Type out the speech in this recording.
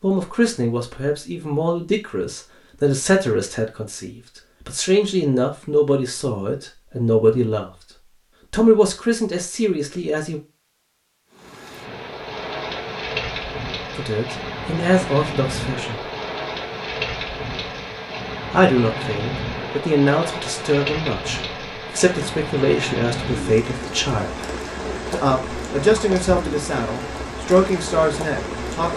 form of christening was perhaps even more ludicrous than the satirist had conceived, but strangely enough nobody saw it and nobody laughed. Tommy was christened as seriously as he put it, in as orthodox fashion. I do not think that the announcement disturbed him much, except in speculation as to the fate of the child. Up, adjusting herself to the saddle, stroking Star's neck,